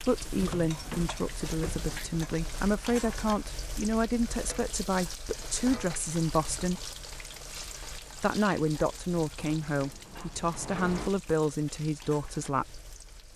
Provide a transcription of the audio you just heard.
But Evelyn, interrupted Elizabeth timidly, I'm afraid I can't. You know, I didn't expect to buy but 2 dresses in Boston. That night when Dr. North came home, he tossed a handful of bills into his daughter's lap.